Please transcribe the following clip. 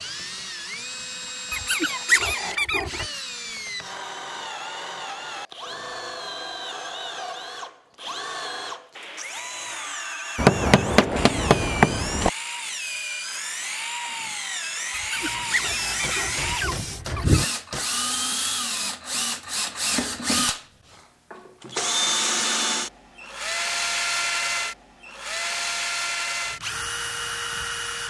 (no speech)